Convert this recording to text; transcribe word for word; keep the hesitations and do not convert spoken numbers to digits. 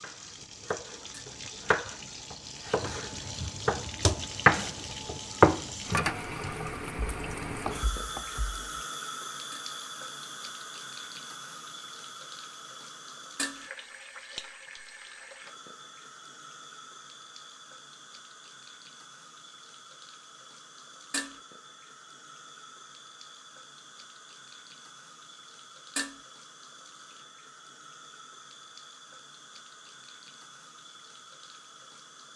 (no speech)